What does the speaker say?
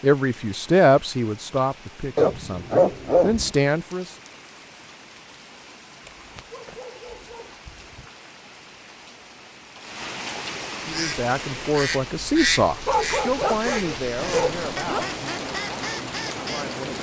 Every few steps, he would stop to pick up something, then stand for his... He was back and forth like a seesaw. Still finding me there or thereabouts.